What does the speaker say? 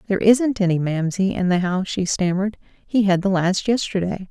"There isn't any Mamsie in the house," she stammered. "He had the last yesterday."